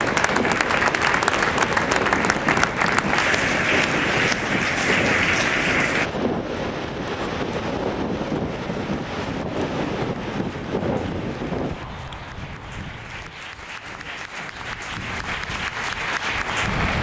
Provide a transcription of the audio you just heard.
(no speech)